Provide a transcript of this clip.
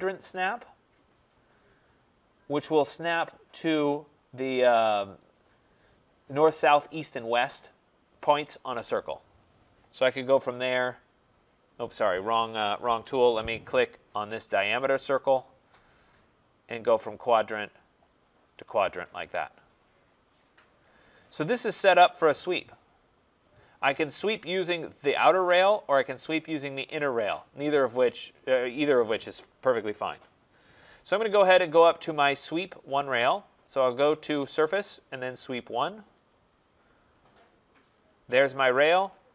quadrant snap, which will snap to the north, south, east, and west points on a circle. So I could go from there. Oops, sorry, wrong tool. Let me click on this diameter circle and go from quadrant to quadrant like that. So this is set up for a sweep. I can sweep using the outer rail, or I can sweep using the inner rail, either of which is perfectly fine. So I'm going to go ahead and go up to my sweep one rail. So I'll go to surface and then sweep one. There's my rail.